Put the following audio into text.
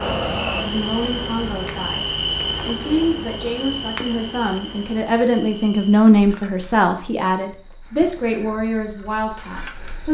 The moaning Congos died. And seeing that Jane was sucking her thumb and could evidently think of no name for herself, he added, "This great warrior is Wildcat, who